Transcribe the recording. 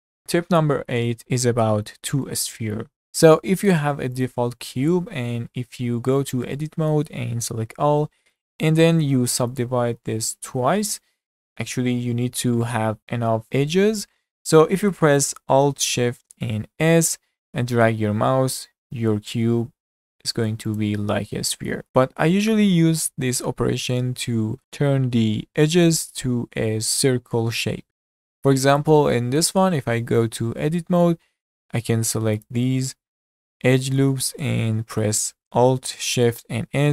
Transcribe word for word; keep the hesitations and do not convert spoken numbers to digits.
Tip number eight is about two sphere. So if you have a default cube and if you go to edit mode and select all, and then you subdivide this twice, actually you need to have enough edges. So if you press Alt, Shift, and S and drag your mouse, your cube is going to be like a sphere. But I usually use this operation to turn the edges to a circle shape. For example, in this one, if I go to edit mode, I can select these edge loops and press Alt, Shift, and S